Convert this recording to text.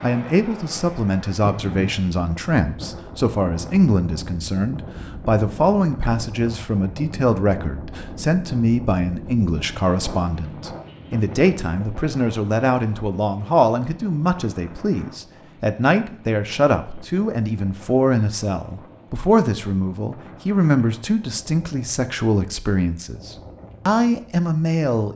I am able to supplement his observations on tramps, so far as England is concerned, by the following passages from a detailed record sent to me by an English correspondent. In the daytime, the prisoners are let out into a long hall and can do much as they please. At night, they are shut up, 2 and even 4 in a cell. Before this removal, he remembers 2 distinctly sexual experiences. "I am a male